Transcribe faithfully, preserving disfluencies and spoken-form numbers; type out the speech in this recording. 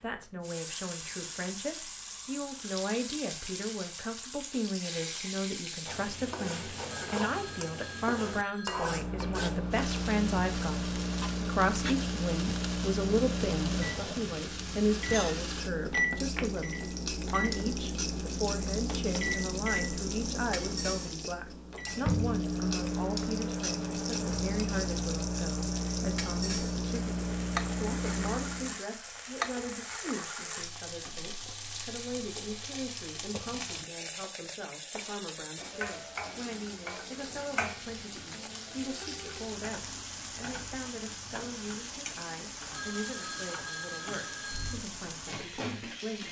That's no way of showing true friendship. You've no idea, Peter, what a comfortable feeling it is to know that you can trust a friend. And I feel that Farmer Brown's boy is one of the best friends I've got." Across each wing was a little band of fluffy white, and his bill was curved just a little. On each, the forehead, chin, and a line through each eye was velvety black. Not one among all Peter's friends was such a merry-hearted little fellow as Tommy Tit the Chickadee, who, as modestly dressed yet rather distinguished as his colored coat, had alighted in the pantry and promptly began to help themselves to Farmer Brown's potatoes. "What I mean is, if a fellow has plenty to eat, he will seek to pull it out. And I've found that if a fellow uses his eyes and isn't afraid of a little work, he can find plenty to eat." When